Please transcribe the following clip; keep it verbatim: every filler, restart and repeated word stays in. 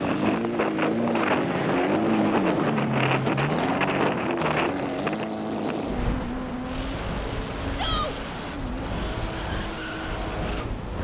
(no speech)